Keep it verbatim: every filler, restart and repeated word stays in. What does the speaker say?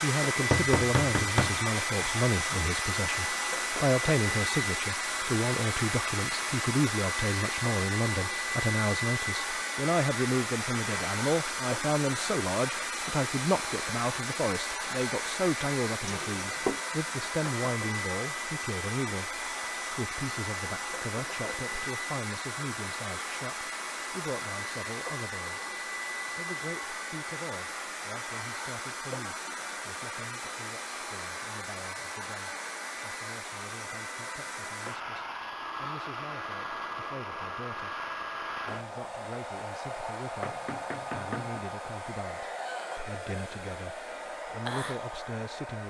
He had a considerable amount of Missus Malathorpe's money in his possession. By obtaining her signature for one or two documents, he could easily obtain much more in London at an hour's notice. When I had removed them from the dead animal, I found them so large that I could not get them out of the forest. They got so tangled up in the trees. With the stem winding ball, he killed an eagle. With pieces of the back cover chopped up to a fineness of medium-sized shot, he brought down several other birds. But the great feat of all was when he started for Nice, with nothing but the watch springs in the barrel of the gun, after nursing with inconstant touch her mistress, and Missus Malathorpe, afraid of her daughter, and got greatly in sympathy with her, and we needed a confidant. We had dinner together, in the little upstairs sitting room.